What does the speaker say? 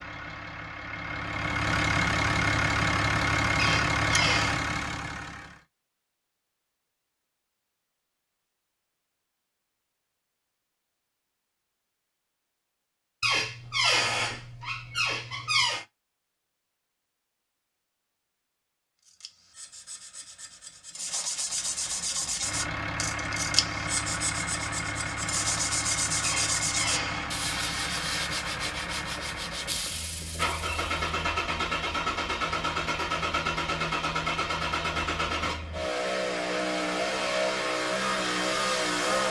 (no speech)